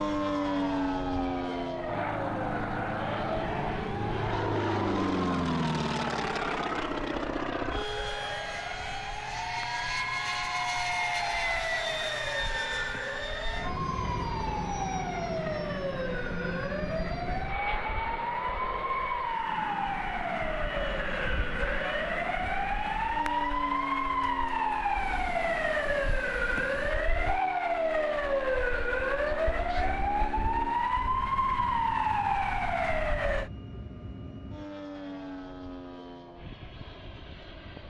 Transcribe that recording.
(no speech)